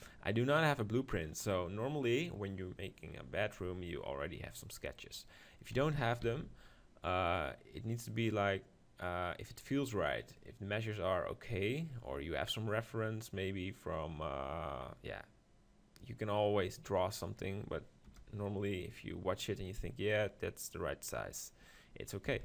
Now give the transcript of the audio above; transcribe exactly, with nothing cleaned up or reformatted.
I do not have a blueprint, so normally when you're making a bedroom, you already have some sketches. If you don't have them, uh, it needs to be like, uh, if it feels right, if the measures are okay, or you have some reference maybe from, uh, yeah, you can always draw something, but normally if you watch it and you think, yeah, that's the right size, it's okay.